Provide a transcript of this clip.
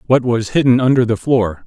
What was hidden under the floor?